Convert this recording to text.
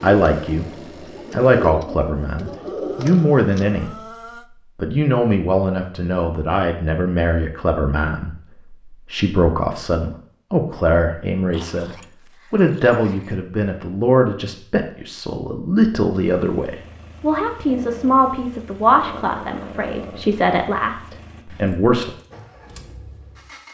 I like you. I like all clever men. You more than any. But you know me well enough to know that I'd never marry a clever man." She broke off suddenly. "Oh, Claire," Amory said, "what a devil you could have been if the Lord had just bent your soul a little the other way." "We'll have to use a small piece of the washcloth, I'm afraid," she said at last. "And Worsted."